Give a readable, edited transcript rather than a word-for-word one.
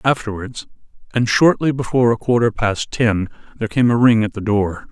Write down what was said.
afterwards, and shortly before 10:15, there came a ring at the door.